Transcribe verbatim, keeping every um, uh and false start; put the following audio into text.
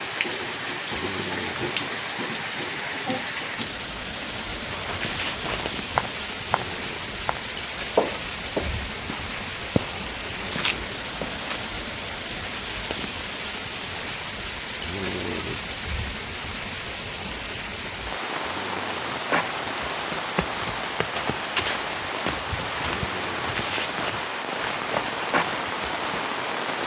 (no speech)